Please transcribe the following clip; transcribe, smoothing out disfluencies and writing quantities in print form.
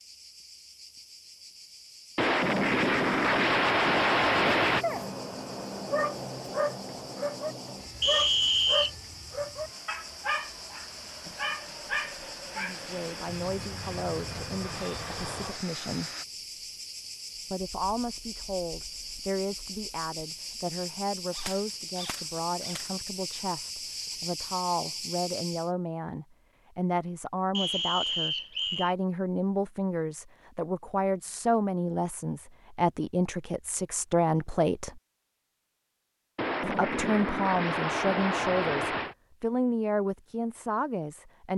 By noisy hellos to indicate a Pacific mission. But if all must be told, there is to be added that her head reposed against the broad and comfortable chest of a tall red and yellow man, and that his arm was about her, guiding her nimble fingers that required so many lessons at the intricate 6-strand plait. With upturned palms and shrugging shoulders, filling the air with quién sabes and